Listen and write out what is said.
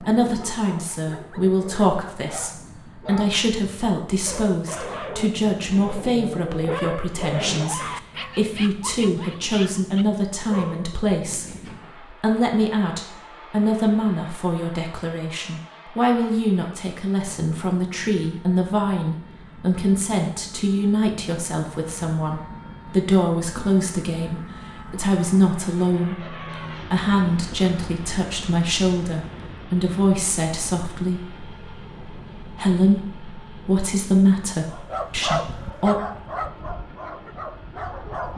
Another time, sir, we will talk of this, and I should have felt disposed to judge more favourably of your pretensions, if you too had chosen another time and place. And let me add, another manner for your declaration. Why will you not take a lesson from the tree and the vine, and consent to unite yourself with someone? The door was closed again, but I was not alone. A hand gently touched my shoulder, and a voice said softly, "Helen, what is the matter?"